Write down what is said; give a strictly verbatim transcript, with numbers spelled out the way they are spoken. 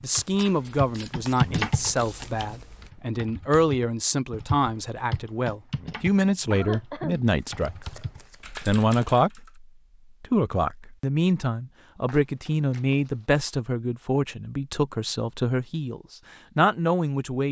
The scheme of government was not in itself bad, and in earlier and simpler times had acted well. A few minutes later, midnight struck. Then one o'clock, two o'clock. In the meantime, Abricotina made the best of her good fortune and betook herself to her heels, not knowing which way